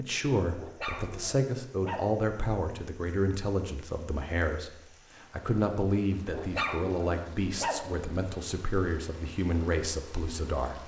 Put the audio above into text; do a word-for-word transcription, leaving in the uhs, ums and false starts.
It's sure that the Thesegas owed all their power to the greater intelligence of the Mahars. I could not believe that these gorilla-like beasts were the mental superiors of the human race of Pellucidar.